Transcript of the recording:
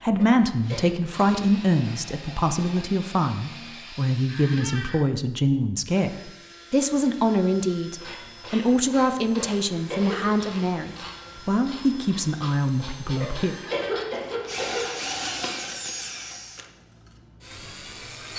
Had Manton taken fright in earnest at the possibility of fire, or had he given his employers a genuine scare? This was an honour indeed. An autographed invitation from the hand of Mary. While he keeps an eye on the people up here.